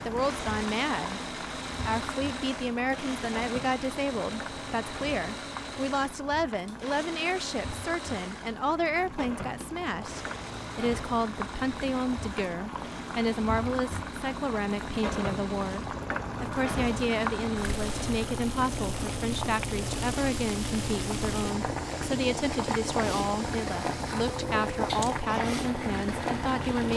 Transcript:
The world's gone mad. Our fleet beat the Americans the night we got disabled. That's clear. We lost 11 airships, certain, and all their airplanes got smashed. It is called the Panthéon de Guerre, and is a marvelous cycloramic painting of the war. Of course, the idea of the enemy was to make it impossible for French factories to ever again compete with their own, so they attempted to destroy all they left, looked after all patterns and plans, and thought they were